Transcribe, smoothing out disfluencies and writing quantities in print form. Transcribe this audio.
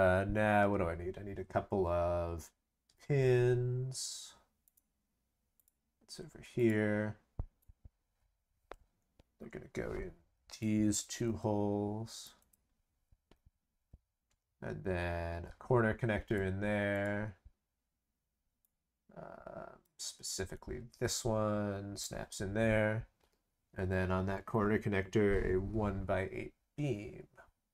Now, what do I need? I need a couple of pins. It's over here. They're going to go in these 2 holes. And then a corner connector in there. Specifically this one snaps in there. And then on that corner connector, a 1x8 beam.